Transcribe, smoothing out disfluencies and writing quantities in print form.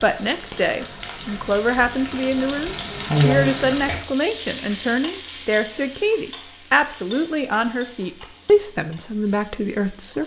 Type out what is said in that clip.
But next day, when Clover happened to be in the room, she heard a sudden exclamation, and turning, there stood Katy, absolutely on her feet. Release them and send them back to the Earth's surface.